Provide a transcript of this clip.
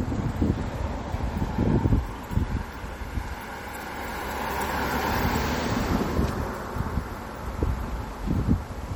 (no speech)